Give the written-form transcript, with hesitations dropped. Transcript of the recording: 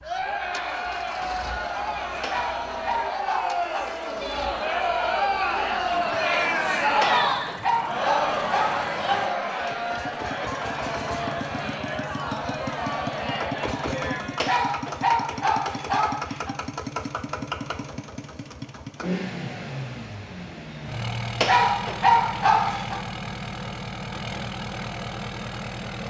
(no speech)